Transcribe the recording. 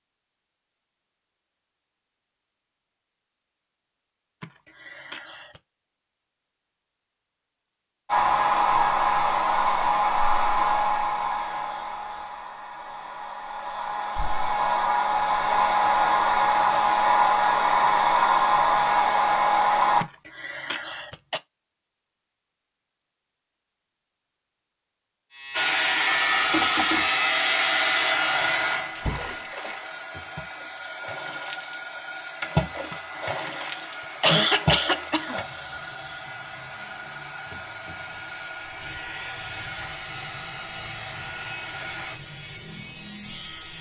(no speech)